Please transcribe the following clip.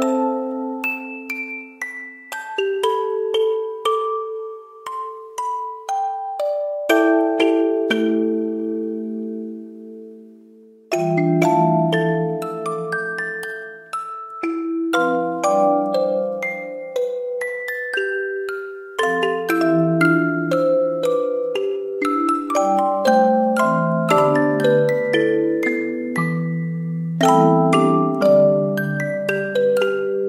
(no speech)